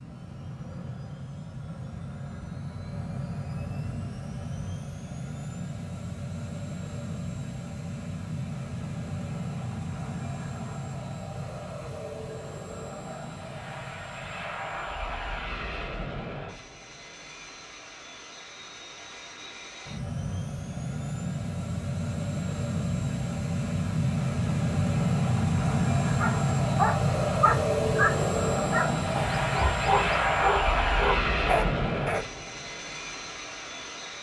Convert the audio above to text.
(no speech)